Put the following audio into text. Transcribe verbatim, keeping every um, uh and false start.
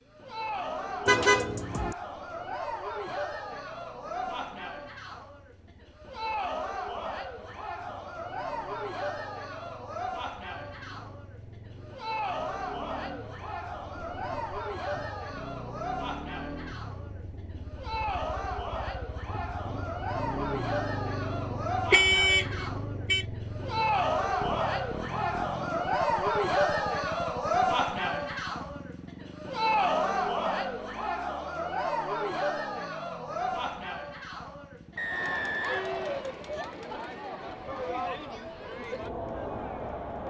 (no speech)